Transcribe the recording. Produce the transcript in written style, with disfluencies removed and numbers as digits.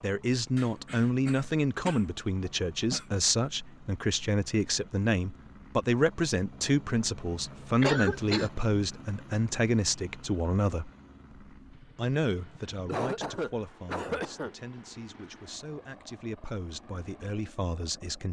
There is not only nothing in common between the churches as such and Christianity except the name, but they represent two principles fundamentally opposed and antagonistic to one another. I know that our right to qualify against the tendencies which were so actively opposed by the early fathers is